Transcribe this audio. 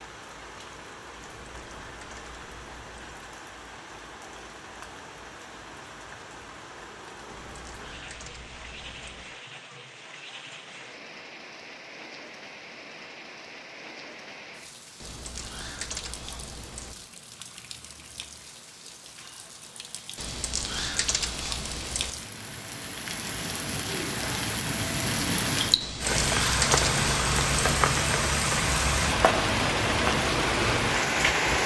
(no speech)